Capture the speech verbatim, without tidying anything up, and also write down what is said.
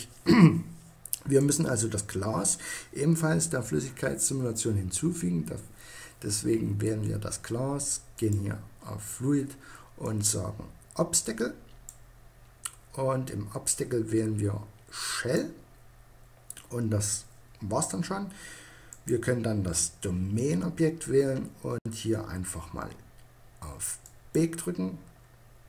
Wir müssen also das Glas ebenfalls der Flüssigkeitssimulation hinzufügen. Deswegen wählen wir das Glas, gehen hier auf Fluid und sagen Obstacle. Und im Obstacle wählen wir Shell. Und das war es dann schon. Wir können dann das Domain-Objekt wählen und hier einfach mal auf Bake drücken.